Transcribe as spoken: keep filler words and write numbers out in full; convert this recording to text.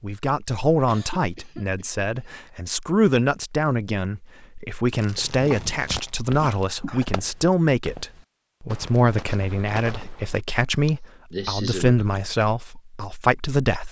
"We've got to hold on tight," Ned said, "and screw the nuts down again. If we can stay attached to the Nautilus, we can still make it." "What's more," the Canadian added, "if they catch me, this I'll defend a... myself. I'll fight to the death."